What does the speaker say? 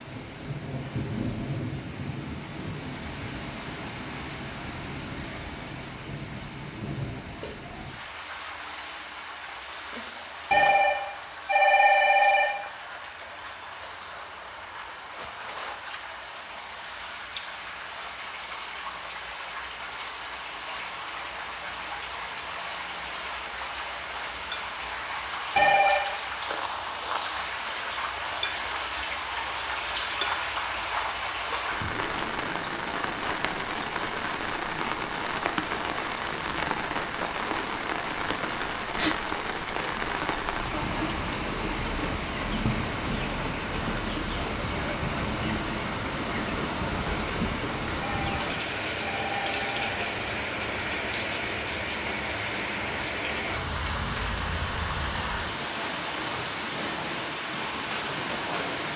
(no speech)